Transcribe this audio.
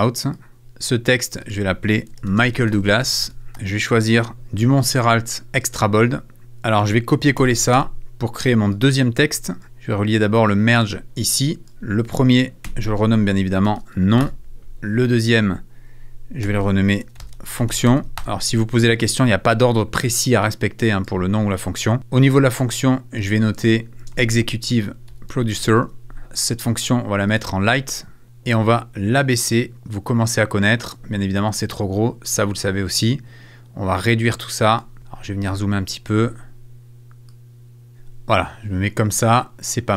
out. Ce texte, je vais l'appeler Michael Douglas. Je vais choisir du Montserrat Extra Bold. Alors je vais copier-coller ça pour créer mon deuxième texte. Je vais relier d'abord le merge ici. Le premier, je le renomme bien évidemment nom. Le deuxième, je vais le renommer fonction. Alors si vous posez la question, il n'y a pas d'ordre précis à respecter pour le nom ou la fonction. Au niveau de la fonction, je vais noter executive producer. Cette fonction, on va la mettre en light et on va l'abaisser. Vous commencez à connaître, bien évidemment c'est trop gros, ça vous le savez aussi. On va réduire tout ça. Alors, je vais venir zoomer un petit peu. Voilà, je me mets comme ça, c'est pas mal.